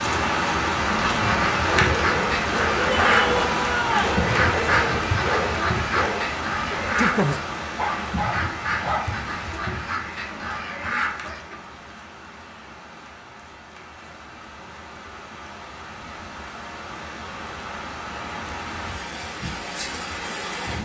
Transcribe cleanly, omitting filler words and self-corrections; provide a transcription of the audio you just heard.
(no speech)